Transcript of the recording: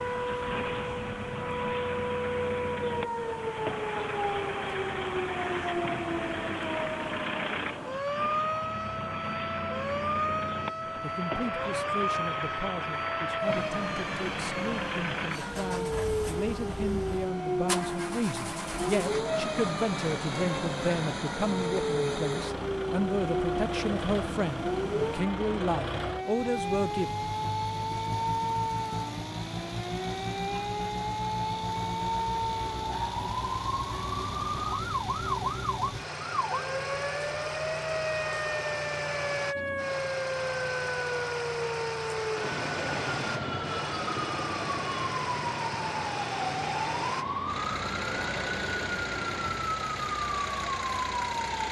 The complete frustration of the party, which had attempted to exclude him from the plan, related him beyond the bounds of reason. Yet she could venture to drink with them at the common watering place, under the protection of her friend, the kingly lion. Orders were given.